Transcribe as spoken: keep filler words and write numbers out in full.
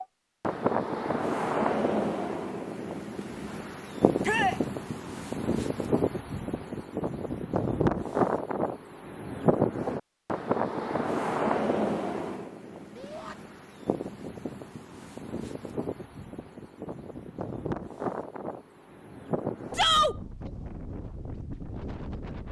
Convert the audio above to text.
(no speech)